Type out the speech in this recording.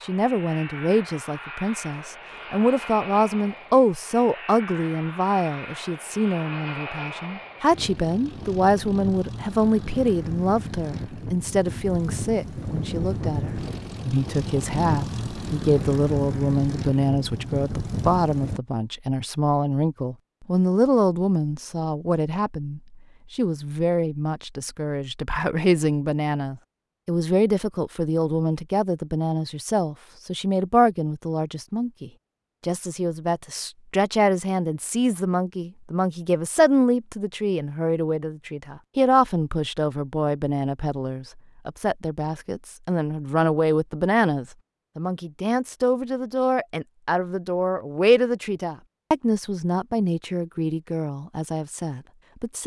She never went into rages like the princess, and would have thought Rosamond oh so ugly and vile if she had seen her in one of her passions. Had she been, the wise woman would have only pitied and loved her, instead of feeling sick when she looked at her. When he took his hat, he gave the little old woman the bananas which grow at the bottom of the bunch and are small and wrinkled. When the little old woman saw what had happened, she was very much discouraged about raising bananas. It was very difficult for the old woman to gather the bananas herself, so she made a bargain with the largest monkey. Just as he was about to stretch out his hand and seize the monkey gave a sudden leap to the tree and hurried away to the treetop. He had often pushed over boy banana peddlers, upset their baskets, and then had run away with the bananas. The monkey danced over to the door and out of the door, away to the treetop. Agnes was not by nature a greedy girl, as I have said, but